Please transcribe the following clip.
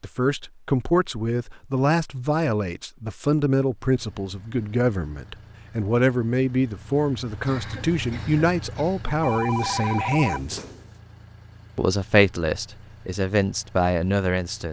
The first comports with, the last violates the fundamental principles of good government, and whatever may be the forms of the Constitution unites all power in the same hands. Was a fatalist is evinced by another instance.